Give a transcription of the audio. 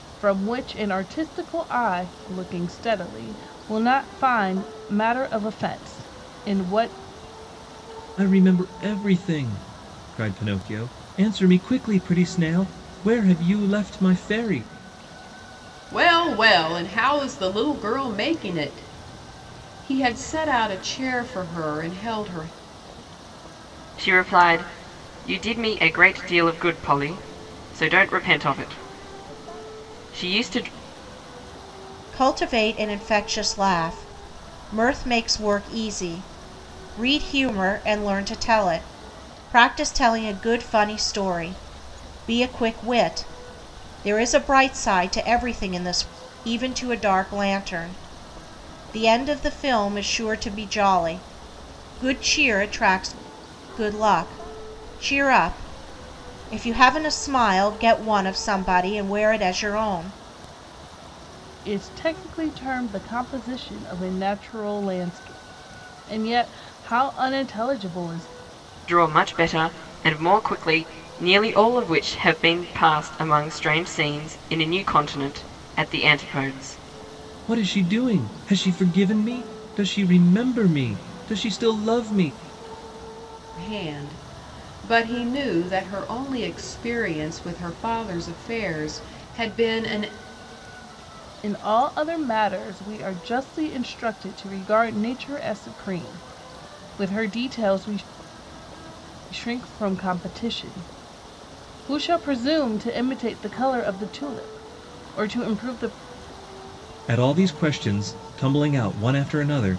from which an artistical eye, looking steadily, will not find matter of offense. In what... I remember everything, cried Pinocchio. Answer me quickly, pretty snail. Where have you left my fairy? Well, well, and how is the little girl making it? He had set out a chair for her and held her. She replied, You did me a great deal of good, Polly, so don't repent of it. She used to cultivate an infectious laugh. Mirth makes work easy. Read humor and learn to tell it. Practice telling a good, funny story. Be a quick wit. There is a bright side to everything in this, even to a dark lantern. The end of the film is sure to be jolly. Good cheer attracts good luck. Cheer up. If you haven't a smile, get one of somebody and wear it as your own. It's technically termed the composition of a natural landscape. And yet, how unintelligible is it? Draw much better and more quickly, nearly all of which have been passed among strange scenes in a new continent at the antipodes. What is she doing? Has she forgiven me? Does she remember me? Does she still love me? Hand. But he knew that her only experience with her father's affairs had been In all other matters we are justly instructed to regard nature as supreme. With her details we shrink from competition. Who shall presume to imitate the color of the tulip, or to improve the... At all these questions, tumbling out one after another,